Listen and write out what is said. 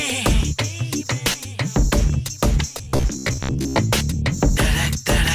(no speech)